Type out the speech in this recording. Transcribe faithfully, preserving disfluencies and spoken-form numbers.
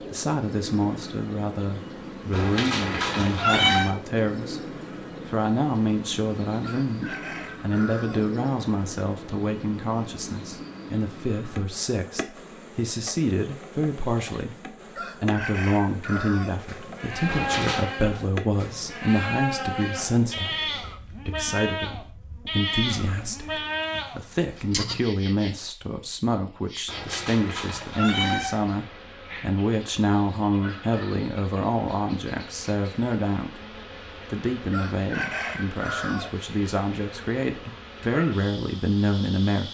The sight of this monster rather relieved me when heightened my terrors, for I now made sure that I dreamed, and endeavored to arouse myself to waking consciousness. In the fifth or sixth he succeeded very partially, and after long continued effort. The temperature of Bedloe was, in the highest degree, sensitive, excitable, enthusiastic. A thick and peculiar mist or smoke which distinguishes the Indian summer, and which now hung heavily over all objects, served, no doubt, to deepen the vague impressions which these objects created. Very rarely been known in America